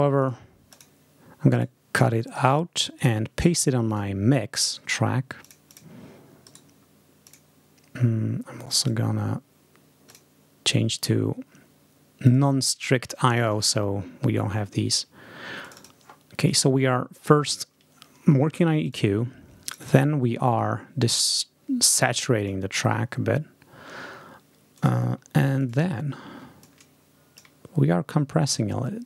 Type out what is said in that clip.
However, I'm going to cut it out and paste it on my mix track. I'm also going to change to non-strict I/O so we don't have these. Okay, so we are first working on EQ, then we are saturating the track a bit, and then we are compressing it